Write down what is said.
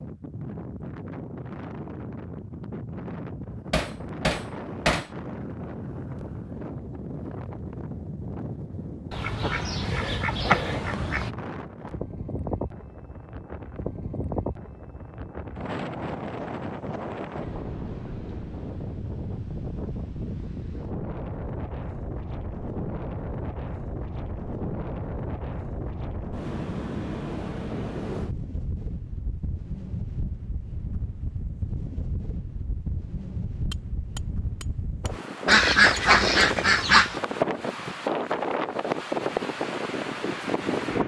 (no speech)